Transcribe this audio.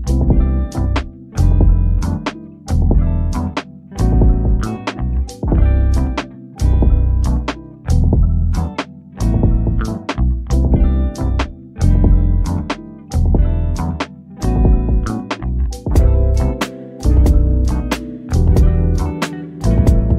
(no speech)